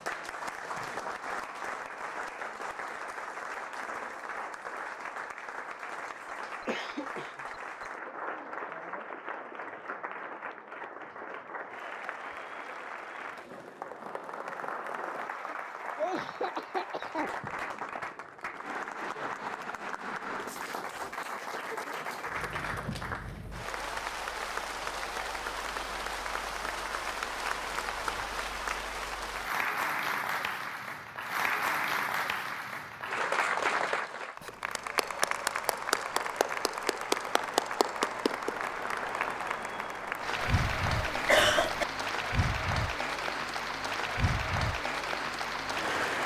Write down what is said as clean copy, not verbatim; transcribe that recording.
(no speech)